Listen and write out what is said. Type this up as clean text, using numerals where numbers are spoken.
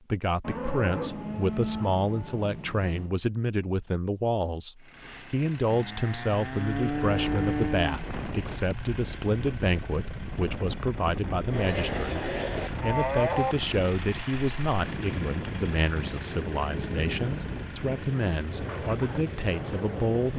The Gothic prince, with a small and select train, was admitted within the walls. He indulged himself in the refreshment of the bath, accepted a splendid banquet, which was provided by the magistrate, and affected to show that he was not ignorant of the manners of civilized nations. Recommends are the dictates of a bold